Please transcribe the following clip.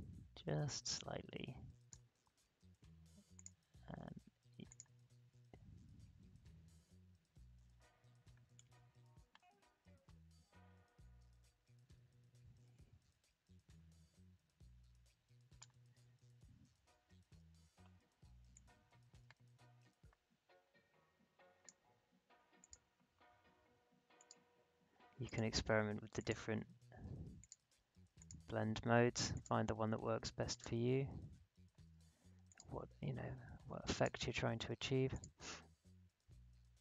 just slightly. And you can experiment with the different blend modes, find the one that works best for you, what effect you're trying to achieve.